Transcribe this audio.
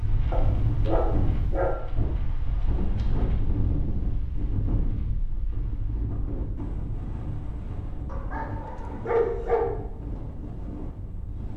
(no speech)